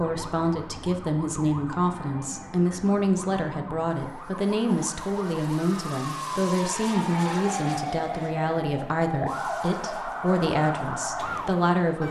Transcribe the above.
corresponded to give them his name in confidence, and this morning's letter had brought it, but the name was totally unknown to them, though there seemed no reason to doubt the reality of either it or the address, the latter of which